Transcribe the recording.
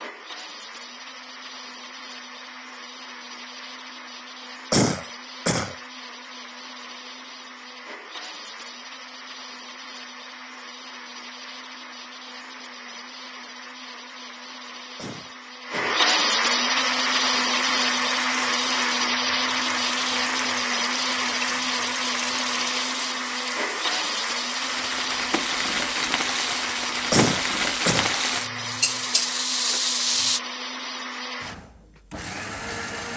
(no speech)